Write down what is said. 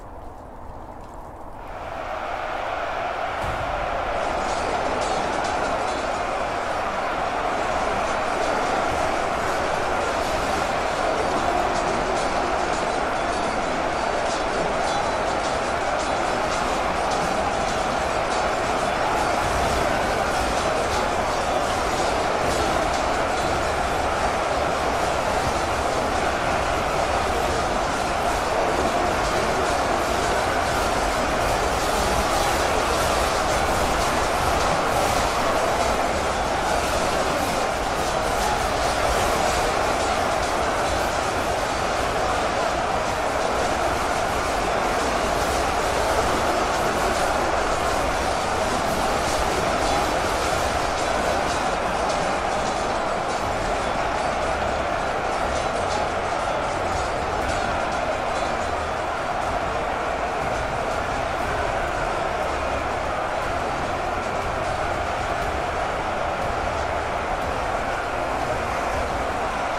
(no speech)